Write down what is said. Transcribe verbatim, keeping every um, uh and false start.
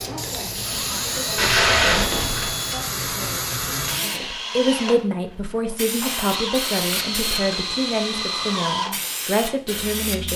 It was midnight before Susan had copied the letter and prepared the two manuscripts for mailing. Aggressive determination